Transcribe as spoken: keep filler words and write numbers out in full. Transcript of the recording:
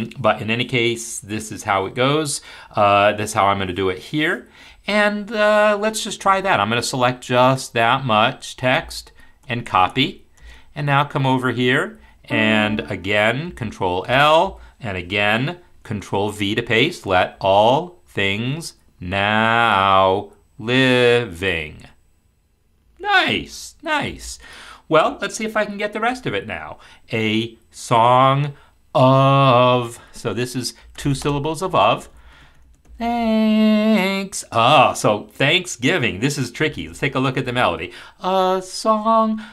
But in any case, this is how it goes. Uh, that's how I'm going to do it here. And uh, let's just try that. I'm going to select just that much text and copy. And now come over here and again, Control L, and again, Control V to paste. Let all things now living. Nice, nice. Well, let's see if I can get the rest of it now. A song of, so this is two syllables of of. Thanks. Ah, so Thanksgiving. This is tricky. Let's take a look at the melody. A song